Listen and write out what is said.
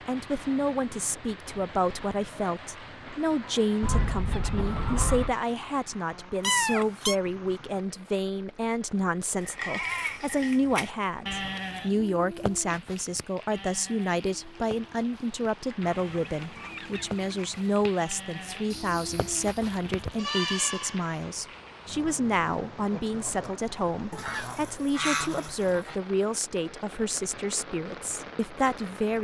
and with no one to speak to about what I felt. No Jane to comfort me and say that I had not been so very weak and vain and nonsensical as I knew I had. New York and San Francisco are thus united by an uninterrupted metal ribbon, which measures no less than 3,786 miles. She was now on being settled at home, at leisure to observe the real state of her sister's spirits. If that very